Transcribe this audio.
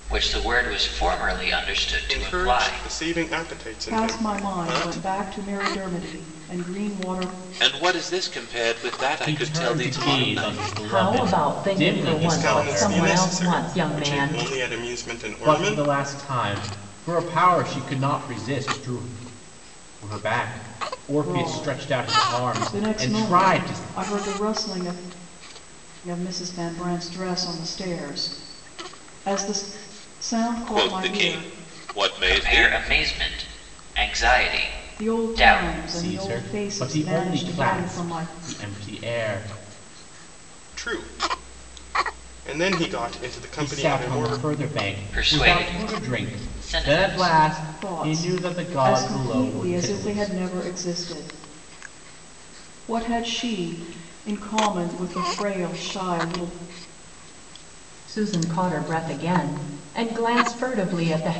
which the word was formerly understood to imply. Deceiving appetites in Cast my mind went back to Mary Dermody and green water. And what is this compared with that I could tell thee tomorrow night? How about thinking for once what someone else wants, young man? Only at amusement and ornament? But for the last time, for a power she could not resist drew her back. Orpheus stretched out his arms and tried to... I heard the rustling of Mrs. Van Brandt's dress on the stairs. As the sound caught my ear, what made appear amazement, anxiety, the old times and the old faces vanished again from my empty air. True. And then he got into the company of a more further bank, persuaded to drink. Then at last he knew that the gods below were as if they had never existed. What had she in common with the frail, shy little... Susan caught her breath again and glanced furtively at the